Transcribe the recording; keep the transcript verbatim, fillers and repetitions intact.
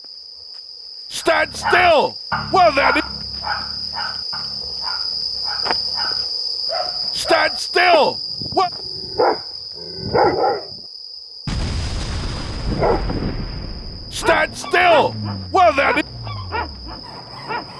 Stand still! Well then... Stand still! What? Stand still! Well then...